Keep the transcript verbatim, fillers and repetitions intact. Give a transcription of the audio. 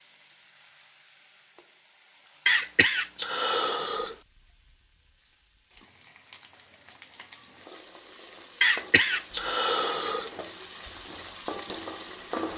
(no speech)